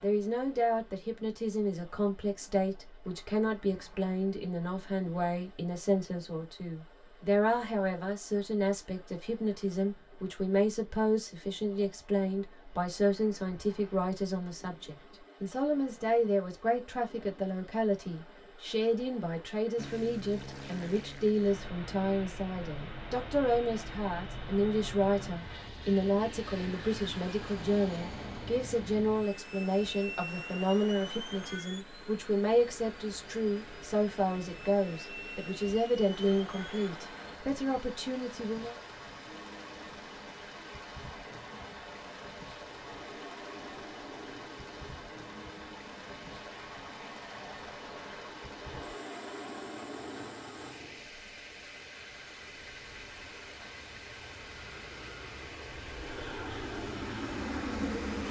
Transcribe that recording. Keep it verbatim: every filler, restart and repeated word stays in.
There is no doubt that hypnotism is a complex state which cannot be explained in an offhand way in a sentence or two. There are, however, certain aspects of hypnotism which we may suppose sufficiently explained by certain scientific writers on the subject. In Solomon's day there was great traffic at the locality, shared in by traders from Egypt and the rich dealers from Tyre and Sidon. Doctor Ernest Hart, an English writer, in an article in the British Medical Journal, gives a general explanation of the phenomena of hypnotism, which we may accept as true so far as it goes, but which is evidently incomplete. Better opportunity will not